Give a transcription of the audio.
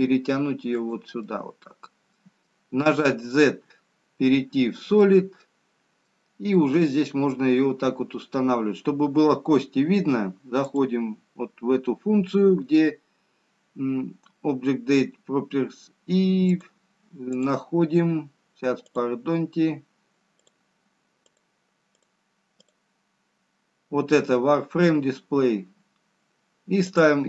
перетянуть ее вот сюда, вот так. Нажать Z, перейти в Solid. И уже здесь можно ее вот так вот устанавливать. Чтобы было кости видно, заходим вот в эту функцию, где Object Date Properties. И находим, сейчас, пардоньте, вот это Warframe Display. И ставим